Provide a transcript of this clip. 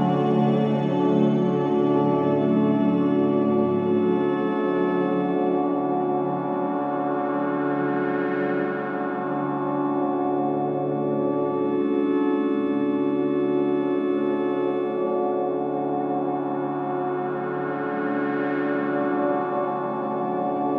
(no speech)